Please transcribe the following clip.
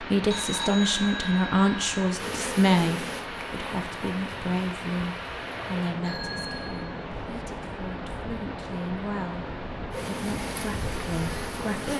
Edith's astonishment and her Aunt Shaw's dismay would have to be met bravely when their letters came. Edith wrote fluently and well, but not graphically.